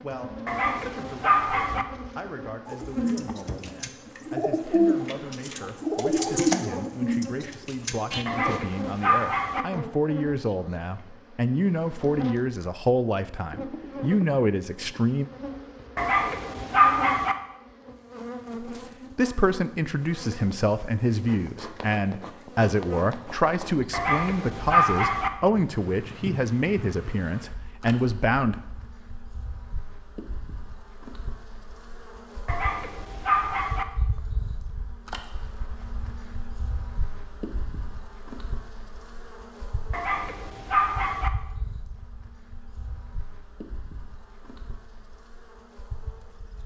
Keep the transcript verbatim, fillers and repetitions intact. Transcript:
Well, such a direct person I regard as the real normal man, as his tender mother nature wished to see him when she graciously brought him into being on the earth. I am forty years old now, and you know forty years is a whole lifetime. You know it is extreme. This person introduces himself and his views, and, as it were, tries to explain the causes owing to which he has made his appearance and was bound.